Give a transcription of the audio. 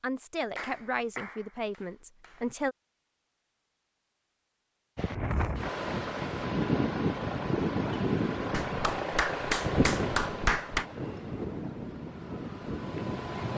and still it kept rising through the pavement, until